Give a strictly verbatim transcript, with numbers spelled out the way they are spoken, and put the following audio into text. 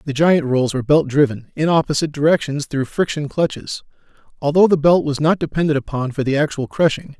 The giant rolls were belt-driven, in opposite directions through friction clutches. Although the belt was not depended upon for the actual crushing,